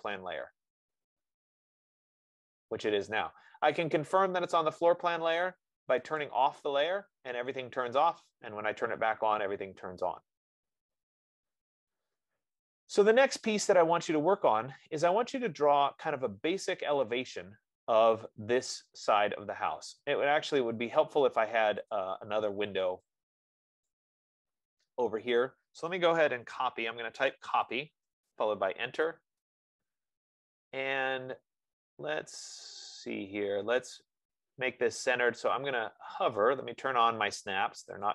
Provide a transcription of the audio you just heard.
plan layer, which it is now. I can confirm that it's on the floor plan layer by turning off the layer, and everything turns off. And when I turn it back on, everything turns on. So the next piece that I want you to work on is I want you to draw kind of a basic elevation of this side of the house. It would be helpful if I had another window over here. So let me go ahead and copy. I'm going to type copy followed by enter. And let's see here. Let's make this centered. So I'm going to hover. Let me turn on my snaps. They're not